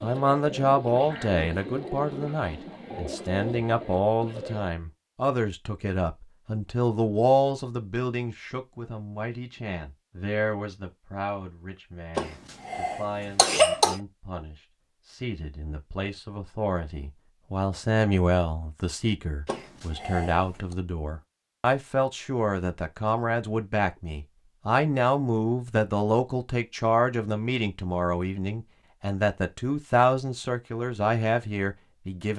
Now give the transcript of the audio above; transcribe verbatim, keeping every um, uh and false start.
I'm on the job all day and a good part of the night, and standing up all the time. Others took it up, until the walls of the building shook with a mighty chant. There was the proud rich man, defiant and unpunished, seated in the place of authority, while Samuel, the seeker, was turned out of the door. I felt sure that the comrades would back me. I now move that the local take charge of the meeting tomorrow evening, and that the two thousand circulars I have here be given